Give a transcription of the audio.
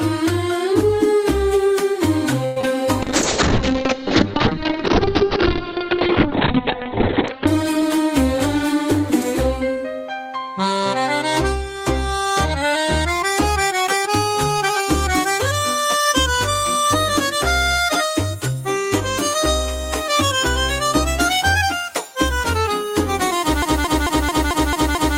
(no speech)